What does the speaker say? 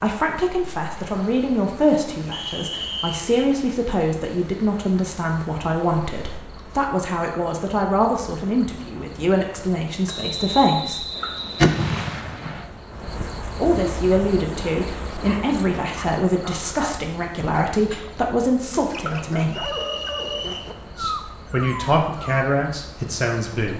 I frankly confess that on reading your first 2 letters, I seriously supposed that you did not understand what I wanted. That was how it was that I rather sought an interview with you and explanations face to face. All this you alluded to, in every letter, with a disgusting regularity that was insulting to me. When you talk of cataracts, it sounds big.